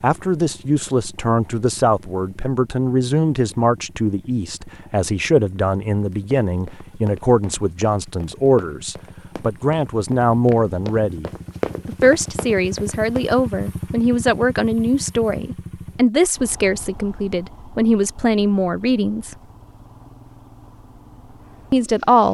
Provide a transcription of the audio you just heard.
After this useless turn to the southward, Pemberton resumed his march to the east, as he should have done in the beginning, in accordance with Johnston's orders. But Grant was now more than ready. The first series was hardly over when he was at work on a new story, and this was scarcely completed when he was planning more readings. At all